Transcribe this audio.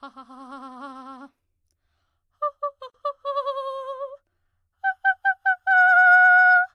(no speech)